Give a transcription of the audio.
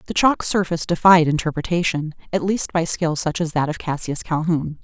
The chalk surface defied interpretation, at least by skills such as that of Cassius Calhoun.